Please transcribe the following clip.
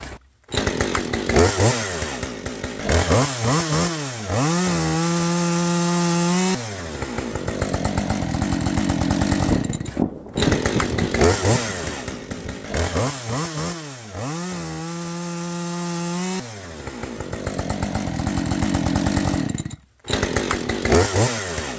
(no speech)